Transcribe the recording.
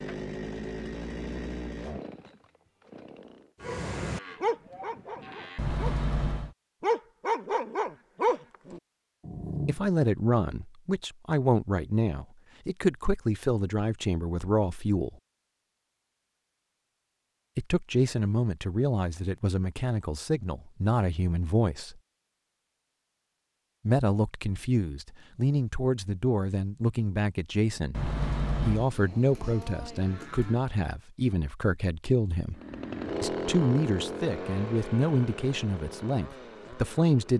If I let it run, which I won't right now, it could quickly fill the drive chamber with raw fuel. It took Jason a moment to realize that it was a mechanical signal, not a human voice. Meta looked confused, leaning towards the door, then looking back at Jason. He offered no protest and could not have, even if Kirk had killed him. It was 2 meters thick and with no indication of its length. The flames did